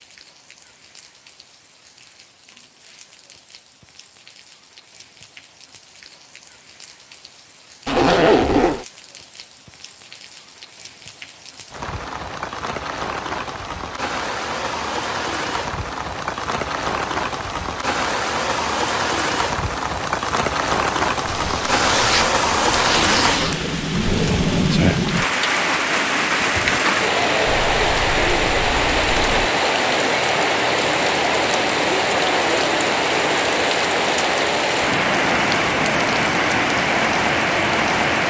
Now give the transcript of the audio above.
(no speech)